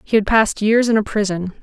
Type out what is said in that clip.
He had passed years in a prison,